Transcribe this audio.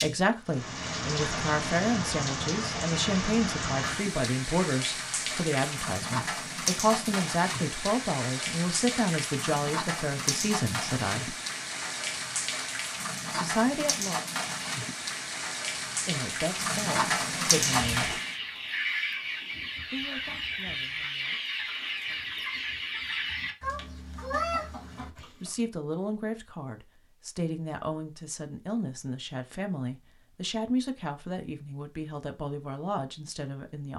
Exactly, and with car fare and sandwiches, and the champagne supplied free by the importers for the advertisement, it cost them exactly $12, and you'll sit down as the jolliest affair of the season, said I. Society at large. That's all, said Henry. We were not ready, Henry. Received a little engraved card, stating that owing to sudden illness in the Shad family, the Shad musicale for that evening would be held at Bolivar Lodge instead of in the